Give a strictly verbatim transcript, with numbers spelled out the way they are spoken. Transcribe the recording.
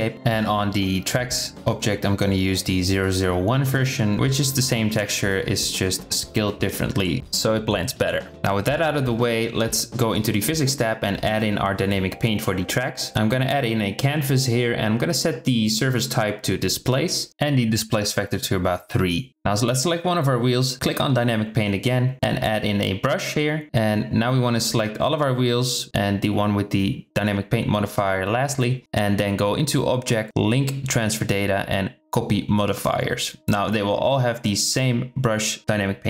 And on the tracks object, I'm going to use the zero zero one version, which is the same texture, it's just scaled differently, so it blends better. Now with that out of the way, let's go into the physics tab and add in our dynamic paint for the tracks. I'm going to add in a canvas here, and I'm going to set the surface type to displace and the displace vector to about three. Now so let's select one of our wheels, click on dynamic paint again, and add in a brush here. And now we want to select all of our wheels and the one with the dynamic paint modifier lastly, and then go into object, link transfer data, and copy modifiers. Now they will all have the same brush dynamic paint